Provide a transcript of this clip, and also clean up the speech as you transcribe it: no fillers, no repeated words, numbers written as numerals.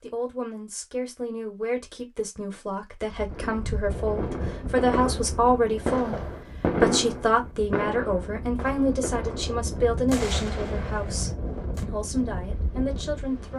The old woman scarcely knew where to keep this new flock that had come to her fold, for the house was already full. But she thought the matter over and finally decided she must build an addition to her house. Wholesome diet, and the children thrived.